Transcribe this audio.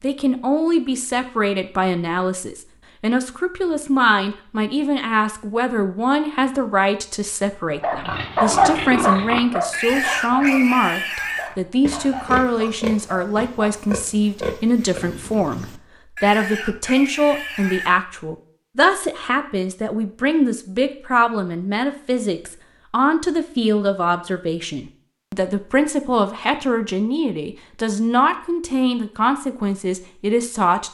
They can only be separated by analysis, and a scrupulous mind might even ask whether one has the right to separate them. This difference in rank is so strongly marked that these two correlations are likewise conceived in a different form, that of the potential and the actual. Thus it happens that we bring this big problem in metaphysics onto the field of observation, that the principle of heterogeneity does not contain the consequences it is sought